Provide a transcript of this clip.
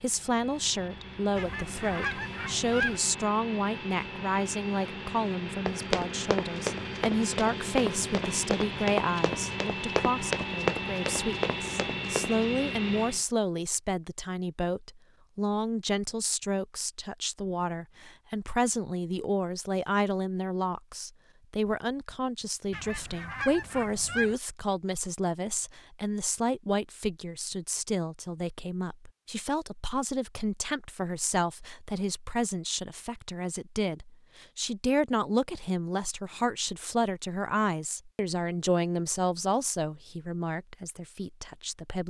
His flannel shirt, low at the throat, showed his strong white neck rising like a column from his broad shoulders, and his dark face with the steady gray eyes looked across at her with grave sweetness. Slowly and more slowly sped the tiny boat. Long, gentle strokes touched the water, and presently the oars lay idle in their locks. They were unconsciously drifting. "Wait for us, Ruth," called Mrs. Levice, and the slight white figure stood still till they came up. She felt a positive contempt for herself that his presence should affect her as it did. She dared not look at him lest her heart should flutter to her eyes. "Others are enjoying themselves also," he remarked as their feet touched the pebbly